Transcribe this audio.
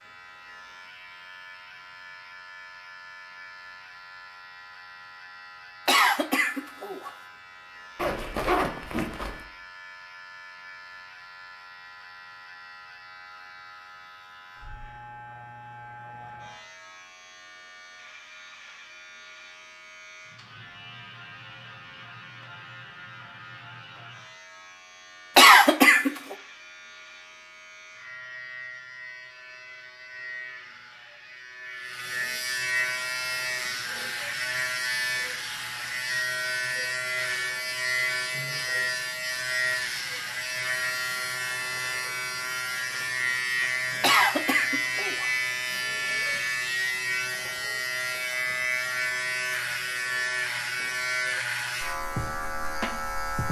(no speech)